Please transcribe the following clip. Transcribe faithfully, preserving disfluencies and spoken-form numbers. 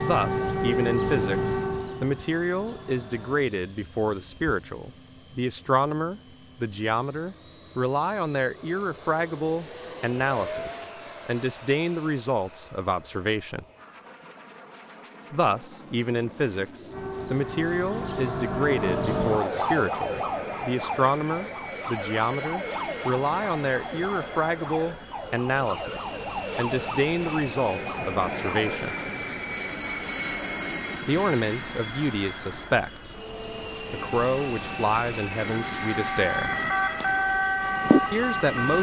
Thus, even in physics, the material is degraded before the spiritual. The astronomer, the geometer, rely on their irrefragable analysis and disdain the results of observation. Thus, even in physics, the material is degraded before the spiritual. The astronomer, the geometer, rely on their irrefragable analysis and disdain the results of observation. The ornament of beauty is suspect, the crow which flies in heaven's sweetest air. It appears that most